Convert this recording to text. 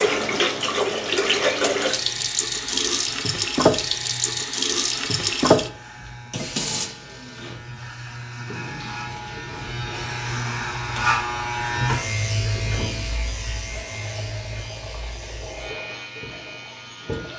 (no speech)